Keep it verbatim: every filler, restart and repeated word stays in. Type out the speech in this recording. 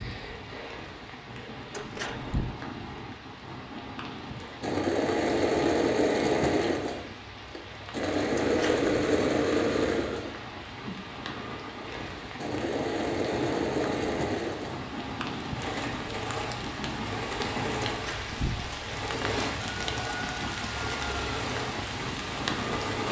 (no speech)